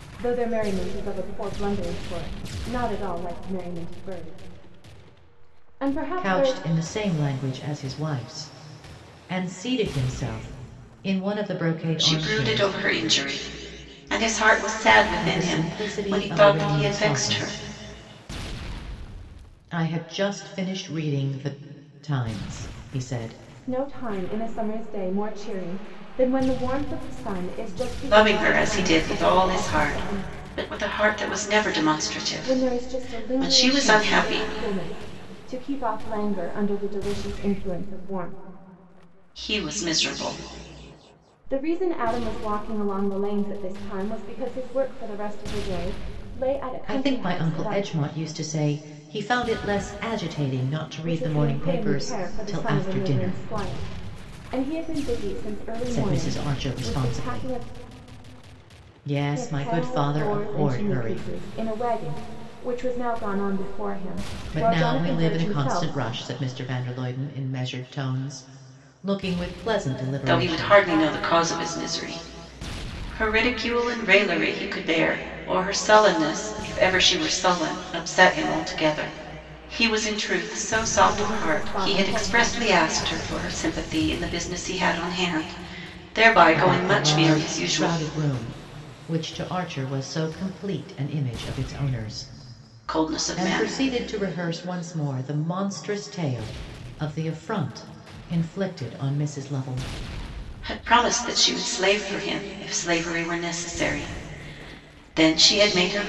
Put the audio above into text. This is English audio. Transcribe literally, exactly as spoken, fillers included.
Though their merriment is of a poor blundering sort, not at all like the merriment of birds. And perhaps couched in the same language as his wife's, and seated himself in one of the brocade She brooded over her injury, and his heart was sad within him when he thought that he had vexed her. I have just finished reading the Times, he said. No time in a summer's day more cheering than when the warmth of the sun is just... Loving her as he did with all his heart, but with a heart that was never demonstrative. When there is just a when she was unhappy, to keep off languor under the delicious influence of warmth. He was miserable. The reason Adam was walking along the lanes at this time was because his work for the rest of the day lay at a I think my Uncle Edgemont used to say he found it less agitating not to read the morning papers till after dinner. And he had been busy since early said morning, Missus Archer responsibly. Yes, my good father abhorred hurry. In a wagon, which was now gone on before him. But now we live in a constant rush, said Mister Van der Luyden in measured tones, looking with pleasant deliberation. Though he would hardly know the cause of his misery. Her ridicule and raillery he could bear, or her sullenness, if ever she were sullen, upset him altogether. He was in truth so soft of heart, he had expressly asked her for her sympathy in the business he had on hand, thereby going much beyond his usual room, which to Archer was so complete an image of its owners. Coldness of manner. And proceeded to rehearse once more the monstrous tale of the affront inflicted on Missus Lovell. Had promised that she would slave for him if slavery were necessary. Then she had made her